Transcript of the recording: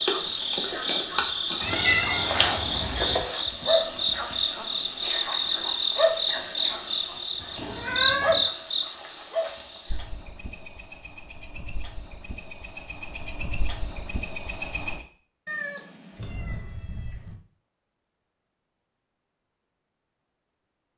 (no speech)